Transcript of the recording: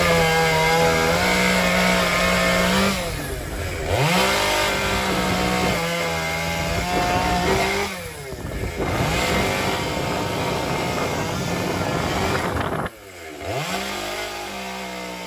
(no speech)